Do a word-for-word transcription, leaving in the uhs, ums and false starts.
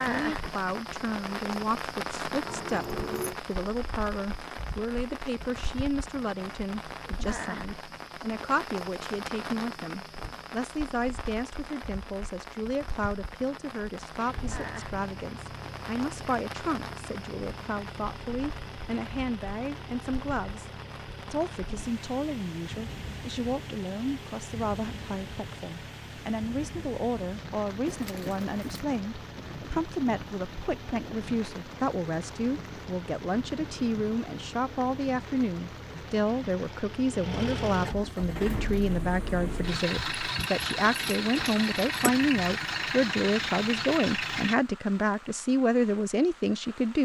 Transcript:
Cloud turned and walked with swift step to the little parlor, where lay the paper she and Mister Luddington had just signed, and a copy of which he had taken with him. Leslie's eyes danced with her dimples as Julia Cloud appealed to her to stop this extravagance. "I must buy a trunk," said Julia Cloud thoughtfully, "and a handbag and some gloves." Tolfik seemed taller than usual as she walked alone across the rather high platform. An unreasonable order, or a reasonable one unexplained, promptly met with a point-blank refusal. "That will rest you. We'll get lunch at a tea room and shop all the afternoon." Still, there were cookies and wonderful apples from the big tree in the backyard for dessert. But she actually went home without finding out where Julia Cloud was going, and had to come back to see whether there was anything she could do